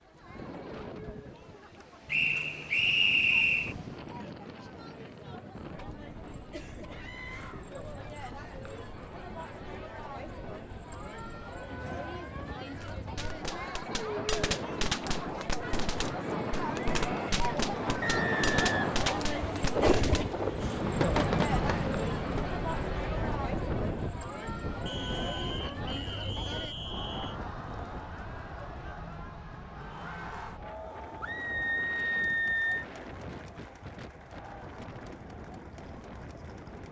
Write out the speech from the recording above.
(no speech)